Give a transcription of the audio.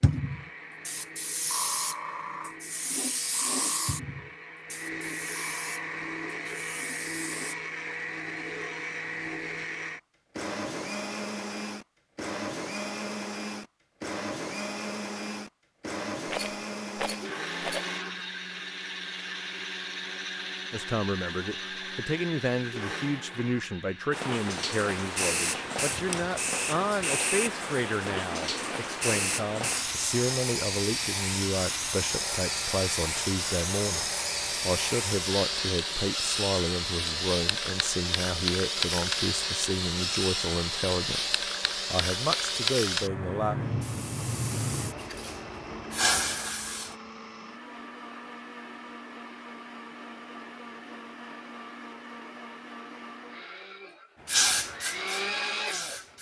As Tom remembered it, had taken advantage of the huge Venusian by tricking him into carrying his luggage. But you're not on a space freighter now, explained Tom. The ceremony of electing the new Archbishop takes place on Tuesday morning. I should have liked to have peeped slyly into his room and seen how he acted on first receiving the joyful intelligence. I had much to do being the last.